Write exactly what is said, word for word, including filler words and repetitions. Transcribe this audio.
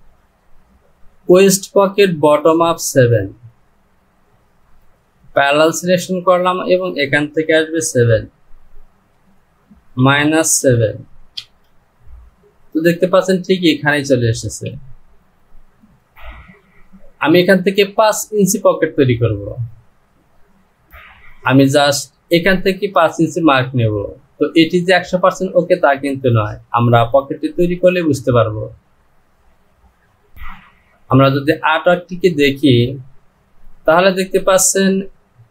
West pocket bottom up seven, parallel selection করলাম এবং এখান থেকে আসবে সেভেন মাইনাস সেভেন। তো দেখতে পাচ্ছেন ঠিক এখানেই চলে এসেছে। আমি এখান থেকে পাঁচ ইঞ্চি পকেট তৈরি করব। আমি জাস্ট এখান থেকে পাঁচ ইঞ্চি মার্ক নেব। তো এটি যে একশো পার্সেন্ট ওকে তা কিন্তু নয়, আমরা পকেটটি তৈরি করলে বুঝতে পারবো। আমরা যদি আর্টওয়ার্কটিকে দেখি তাহলে দেখতে পাচ্ছেন